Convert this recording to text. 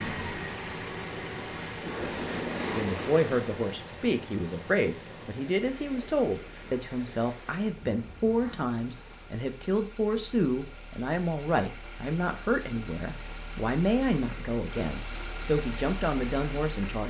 When the boy heard the horse speak, he was afraid, but he did as he was told. He said to himself, "I have been 4 times and have killed 4 Sioux, and I am all right. I am not hurt anywhere. Why may I not go again?" So he jumped on the Dun Horse and trotted